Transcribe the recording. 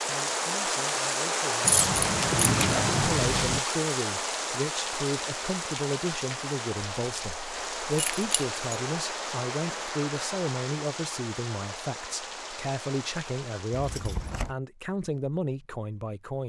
Doorwheel, which proved a comfortable addition to the wooden bolster. With equal tardiness, I went through the ceremony of receiving my effects, carefully checking every article, and counting the money coin by coin.